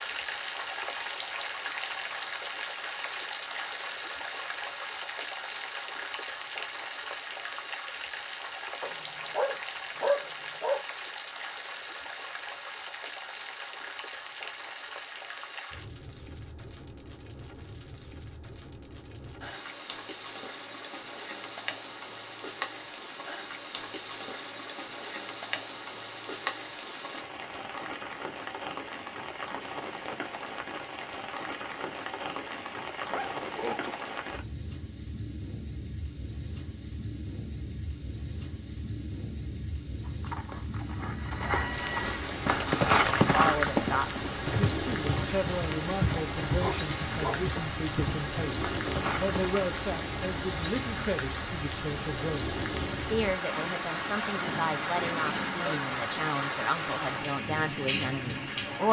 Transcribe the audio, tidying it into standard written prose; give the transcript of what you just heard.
Several remarkable conversions have recently taken place, but the royal sect has given little credit to the Church of Rome. Feared that there had been something besides letting off steam in the challenge their uncle had thrown down to his enemy, or